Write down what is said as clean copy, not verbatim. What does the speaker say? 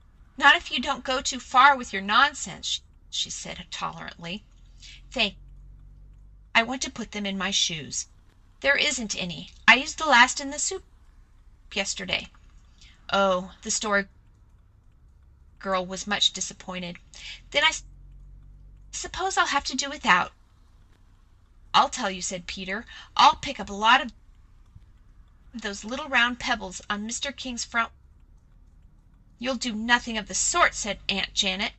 "Not if you don't go too far with your nonsense," she said tolerantly. "Thank you. I want to put them in my shoes. There isn't any. I used the last in the soup yesterday." Oh, the Story Girl was much disappointed. "Then I suppose I'll have to do without." "I'll tell you," said Peter. "I'll pick up a lot of those little round pebbles on Mr. King's front lawn." "You'll do nothing of the sort," said Aunt Janet.